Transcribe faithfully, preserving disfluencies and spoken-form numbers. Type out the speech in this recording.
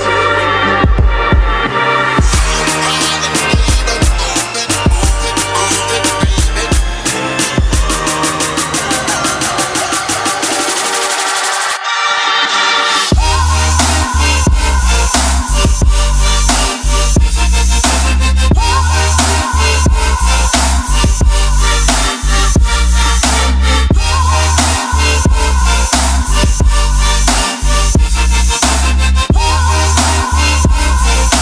(no speech)